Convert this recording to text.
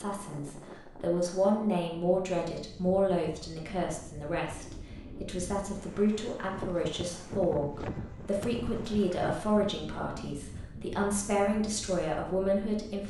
assassins, there was one name more dreaded, more loathed and accursed than the rest. It was that of the brutal and ferocious Thorg, the frequent leader of foraging parties, the unsparing destroyer of womanhood,